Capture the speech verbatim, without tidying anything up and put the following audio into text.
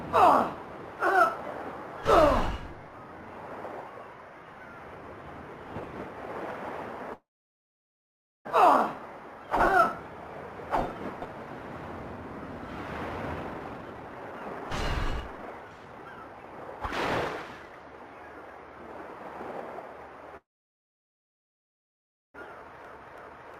(no speech)